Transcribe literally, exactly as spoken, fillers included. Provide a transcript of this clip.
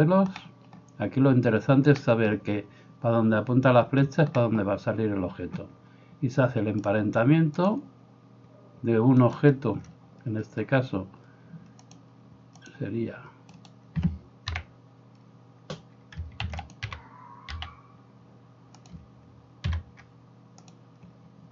Aquí lo interesante es saber que para donde apunta la flecha es para donde va a salir el objeto. Y se hace el emparentamiento de un objeto, en este caso sería